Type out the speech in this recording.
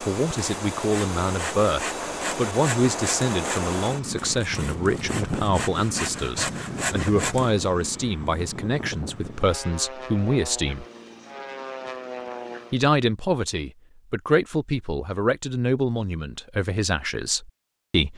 For what is it we call a man of birth, but one who is descended from a long succession of rich and powerful ancestors, and who acquires our esteem by his connections with persons whom we esteem. He died in poverty, but grateful people have erected a noble monument over his ashes.